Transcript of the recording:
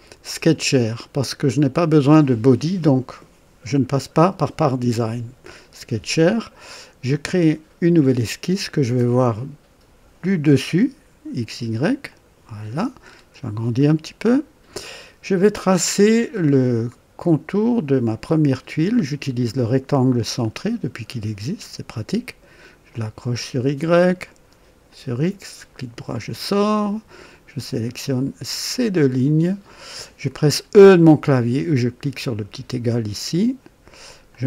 Sketcher, parce que je n'ai pas besoin de body, donc je ne passe pas par Part Design. Sketcher, je crée une nouvelle esquisse que je vais voir du dessus, XY, voilà, j'agrandis un petit peu. Je vais tracer le contour de ma première tuile, j'utilise le rectangle centré depuis qu'il existe, c'est pratique. Je l'accroche sur Y, sur X, clic droit, je sors, je sélectionne ces deux lignes, je presse E de mon clavier, je clique sur le petit égal ici, je